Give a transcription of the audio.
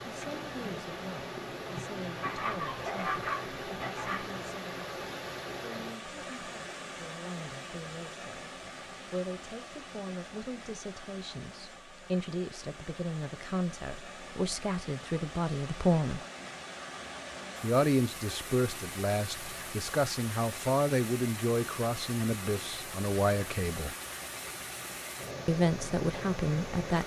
For some years of life, the saying "Torah temple" which is simply said, for an important part of their land of theologia, where they take the form of little dissertations, introduced at the beginning of a concert, or scattered through the body of the poem. The audience dispersed at last, discussing how far they would enjoy crossing an abyss on a wire cable. Events that would happen at that